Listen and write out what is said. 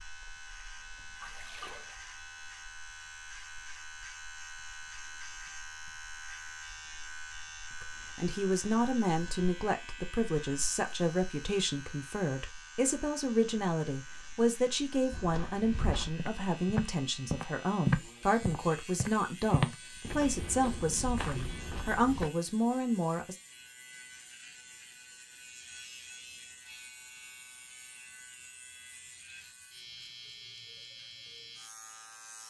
And he was not a man to neglect the privileges such a reputation conferred. Isabel's originality was that she gave one an impression of having intentions of her own. Gardencourt was not dull. The place itself was sovereign. Her uncle was more and more